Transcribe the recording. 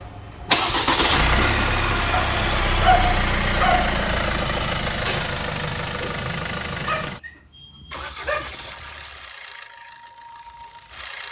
(no speech)